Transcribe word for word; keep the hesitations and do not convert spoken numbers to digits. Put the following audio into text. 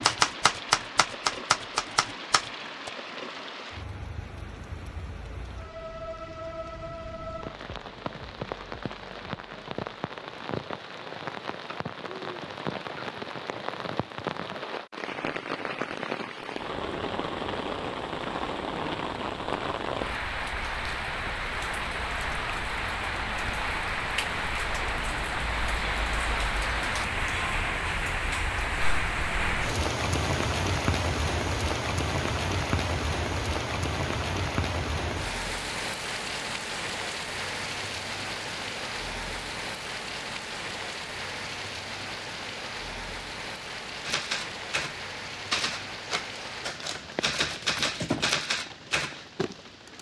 (no speech)